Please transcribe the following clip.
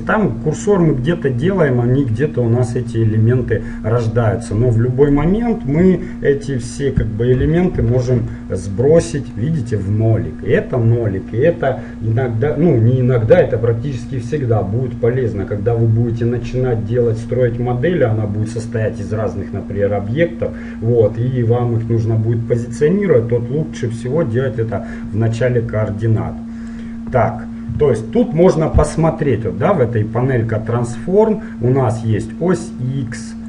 Там курсор мы где-то делаем, они где-то у нас эти элементы рождаются. Но в любой момент мы эти все как бы элементы можем сбросить, видите, в нолик. И это нолик, и это иногда, ну не иногда, это практически всегда будет полезно, когда вы будете начинать делать, строить модель, она будет состоять из разных, например, объектов, вот, и вам их нужно будет позиционировать, то лучше всего делать это в начале координат. Так. То есть тут можно посмотреть, вот, да, в этой панельке Transform у нас есть ось X,